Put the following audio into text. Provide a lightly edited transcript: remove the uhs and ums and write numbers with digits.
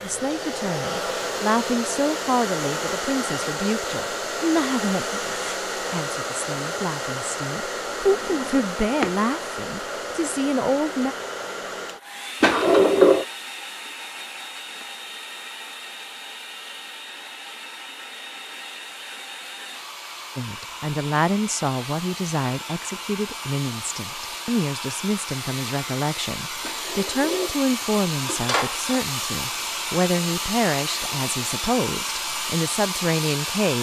The slave returned, laughing so heartily that the princess rebuked her. "Madam," answered the slave, laughing still, "who can forbear laughing to see an old man?" And Aladdin saw what he desired executed in an instant. Emirs dismissed him from his recollection, determined to inform himself with certainty whether he perished, as he supposed, in the subterranean cave